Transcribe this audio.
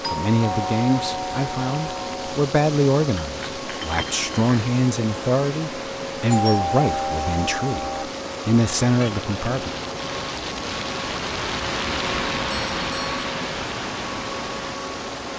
But many of the gangs, I found, were badly organized, lacked strong hands in authority, and were rife with intrigue. In the center of the compartment,